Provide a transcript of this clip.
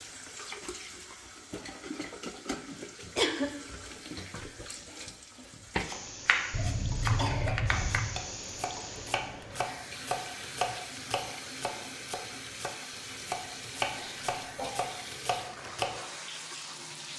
(no speech)